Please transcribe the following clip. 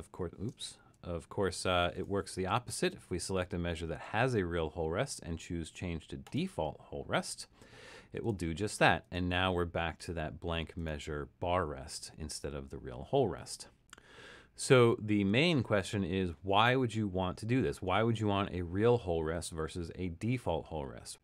Of course, it works the opposite. If we select a measure that has a real hole rest and choose change to default hole rest, it will do just that. And now we're back to that blank measure bar rest instead of the real hole rest. So the main question is, why would you want to do this? Why would you want a real hole rest versus a default hole rest?